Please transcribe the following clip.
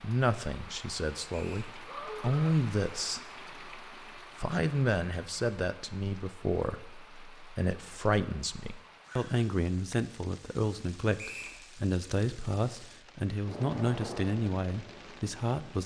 Nothing, she said slowly. Only this. 5 men have said that to me before, and it frightens me. I felt angry and resentful at the Earl's neglect, and as days passed, and he was not noticed in any way, his heart was